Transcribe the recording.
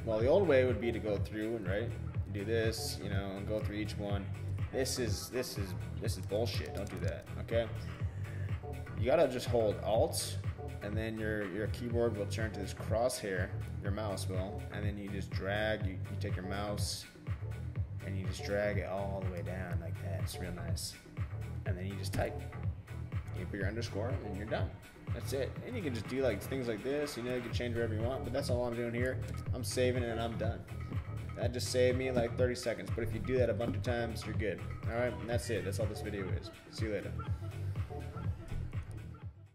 Well, the old way would be to go through and do this, you know, and go through each one. This is bullshit. Don't do that. Okay. You gotta just hold Alt, and then your keyboard will turn to this crosshair. Your mouse will, and then you just drag. You take your mouse, and you just drag it all the way down like that. It's real nice. And then you just type. You put your underscore, and you're done. That's it. And you can just do like things like this. You know, you can change whatever you want. But that's all I'm doing here. I'm saving it, and I'm done. That just saved me like 30 seconds. But if you do that a bunch of times, you're good. All right, and that's it. That's all this video is. See you later.